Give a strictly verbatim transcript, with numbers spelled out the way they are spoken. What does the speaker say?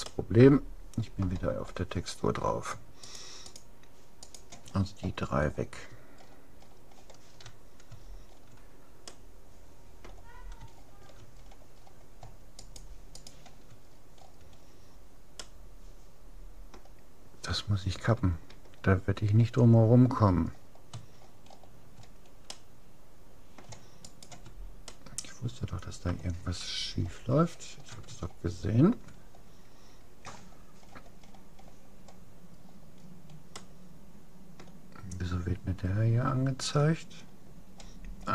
Problem, ich bin wieder auf der Textur drauf. Also die drei weg. Das muss ich kappen. Da werde ich nicht drum herum kommen. Ich wusste doch, dass da irgendwas schief läuft. Ich habe es doch gesehen. Wieso wird mir der hier angezeigt?